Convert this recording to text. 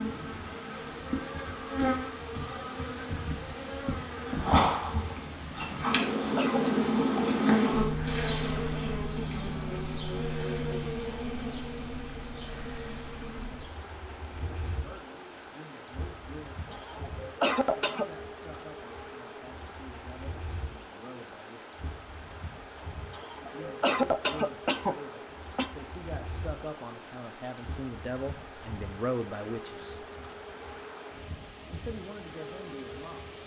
He got stuck up on account of having seen the devil and been rode by witches. He said he wanted to go home to his mom.